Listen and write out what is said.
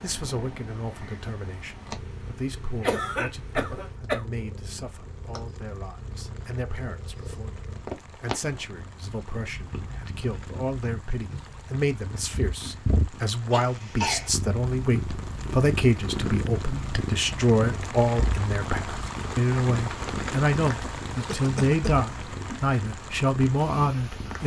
This was a wicked and awful determination, but these poor, wretched people had been made to suffer all their lives, and their parents before them, and centuries of oppression had killed all their pity, and made them as fierce as wild beasts that only wait for their cages to be opened to destroy all in their path. Away, and I know that till they die, neither shall be more honored